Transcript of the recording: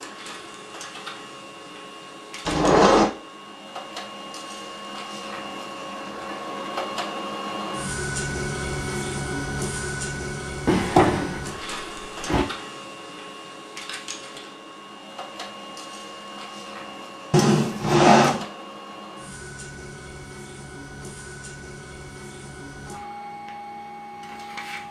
(no speech)